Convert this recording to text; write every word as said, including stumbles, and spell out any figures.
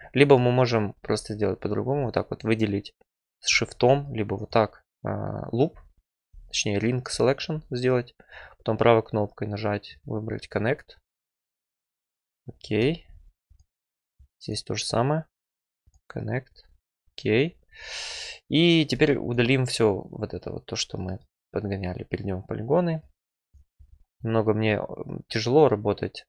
Либо мы можем просто сделать по-другому, вот так вот выделить с шифтом, либо вот так loop, точнее link selection сделать, потом правой кнопкой нажать, выбрать connect. Окей. Здесь то же самое. Connect. Окей. И теперь удалим все вот это вот, то, что мы подгоняли. Перейдем в полигоны. Немного мне тяжело работать